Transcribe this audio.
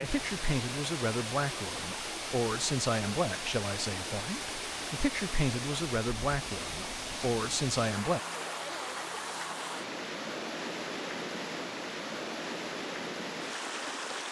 A picture painted was a rather black one, or since I am black, shall I say white? The picture painted was a rather black one, or since I am black.